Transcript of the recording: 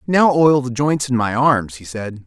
"Now oil the joints in my arms," he said.